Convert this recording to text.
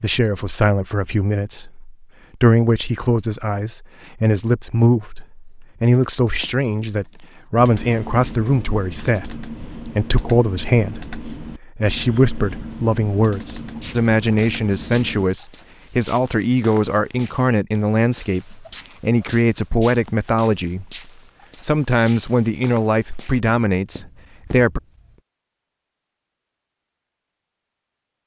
The sheriff was silent for a few minutes, during which he closed his eyes and his lips moved, and he looked so strange that Robin's aunt crossed the room to where he sat and took hold of his hand as she whispered loving words. His imagination is sensuous, his alter egos are incarnate in the landscape, and he creates a poetic mythology. Sometimes when the inner life predominates, they are